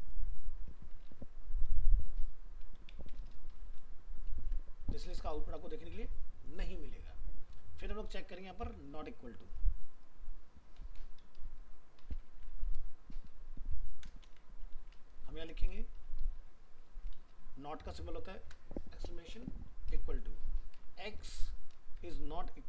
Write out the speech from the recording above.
इसलिए इसका आउटपुट आपको देखने के लिए नहीं मिलेगा। फिर हम लोग चेक करेंगे यहाँ पर नॉट इक्वल टू, हम यहाँ लिखेंगे नॉट का सिंबल होता है exclamation equal to, x is not